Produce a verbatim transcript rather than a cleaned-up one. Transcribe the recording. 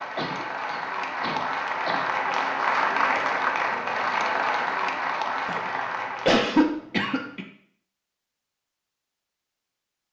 (no speech)